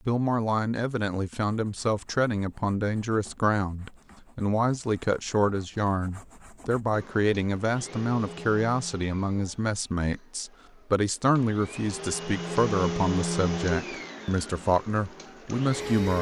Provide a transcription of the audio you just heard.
Bill Marline evidently found himself treading upon dangerous ground, and wisely cut short his yarn, thereby creating a vast amount of curiosity among his messmates, but he sternly refused to speak further upon the subject. "Mr. Faulkner, we must humor